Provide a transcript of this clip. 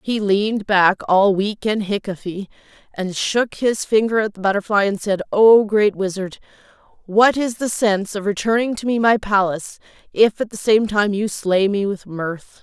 He leaned back, all weak and hiccupy, and shook his finger at the butterfly and said, "O great wizard, what is the sense of returning to me my palace, if at the same time you slay me with mirth?"